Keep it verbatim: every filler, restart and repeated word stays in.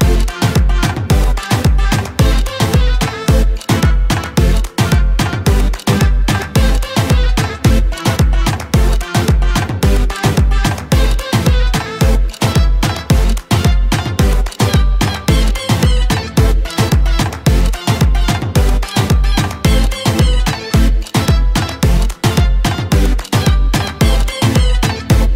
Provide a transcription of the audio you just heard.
(no speech)